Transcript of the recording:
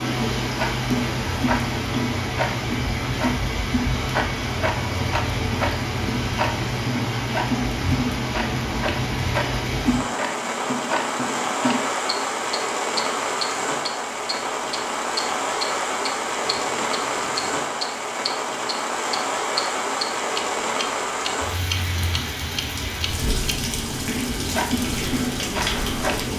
(no speech)